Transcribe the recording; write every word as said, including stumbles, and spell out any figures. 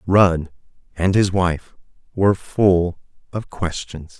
Rudd and his wife were full of questions.